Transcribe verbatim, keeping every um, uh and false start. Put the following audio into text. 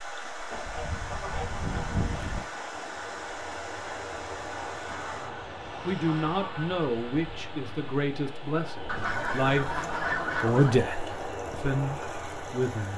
We do not know which is the greatest blessing, life or death. Often within.